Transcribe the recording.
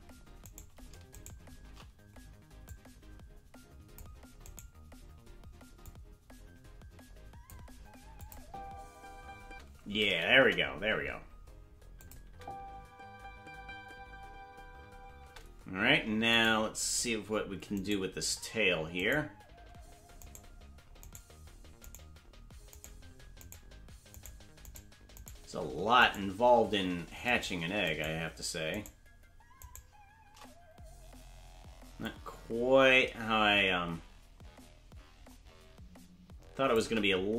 Yeah, there we go. There we go. Alright, now let's see what we can do with this tail here. There's a lot involved in hatching an egg, I have to say. Not quite how I thought it was going to be a